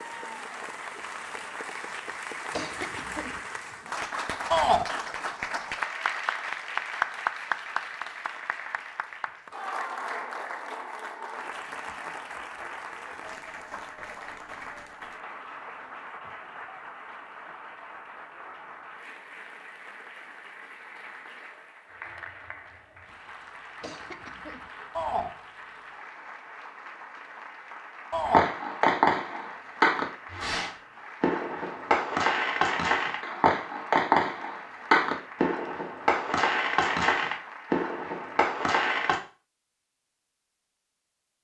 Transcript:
(no speech)